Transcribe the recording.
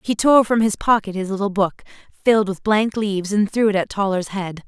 He tore from his pocket his little book, filled with blank leaves, and threw it at Toller's head.